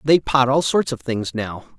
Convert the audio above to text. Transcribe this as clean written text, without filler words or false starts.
They pot all sorts of things now.